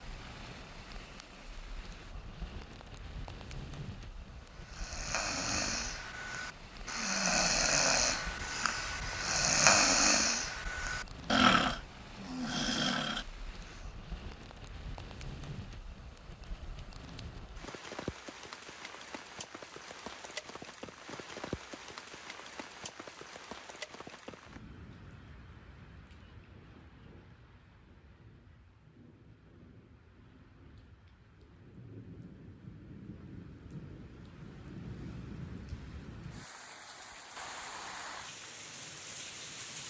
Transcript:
(no speech)